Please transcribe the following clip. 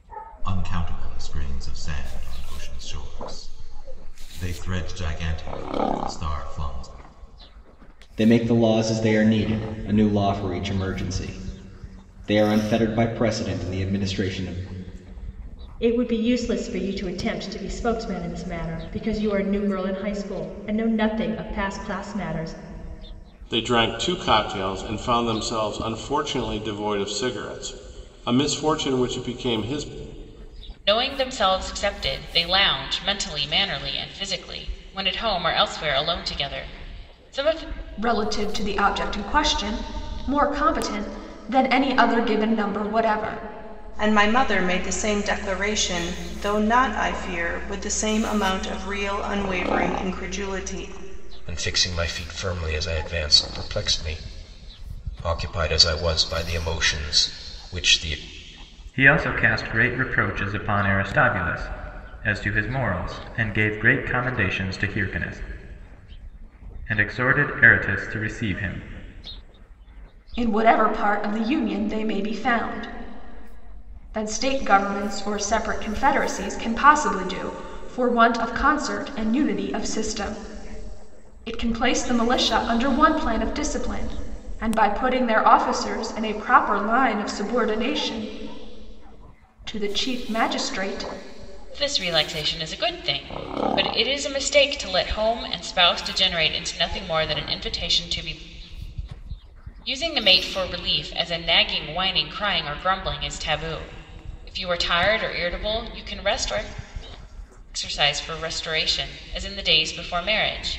Uncountable as grains of sand on ocean's shores. They thread gigantic the star flung. They make the laws as they are needed, a new law for each emergency. They are unfettered by precedent in the administration of... It would be useless for you to attempt to be spokesman in this matter, because you are a new girl in high school and know nothing of past class matters. They drank 2 cocktails and found themselves unfortunately devoid of cigarettes, a misfortune which it became his... Knowing themselves accepted, they lounge, mentally, mannerly, and physically, when at home or elsewhere alone together. Some of... Relative to the object in question, more competent than any other given number whatever. And my mother made the same declaration, though not, I fear, with the same amount of real, unwavering incredulity. And fixing my feet firmly as I advanced perplexed me, occupied as I was by the emotions which the... He also cast great reproaches upon Aristobulus, as to his morals, and gave great commendations to Hyrcanus, and exhorted Aratus to receive him. In whatever part of the Union they may be found, than state governments or separate confederacies can possibly do, for want of concert and unity of system. It can place the militia under one plan of discipline, and by putting their officers in a proper line of subordination to the chief magistrate. This relaxation is a good thing, but it is a mistake to let home and spouse degenerate into nothing more than an invitation to be... Using the mate for relief as a nagging, whining, crying, or grumbling is taboo. If you are tired or irritable, you can rest or exercise for restoration, as in the days before marriage.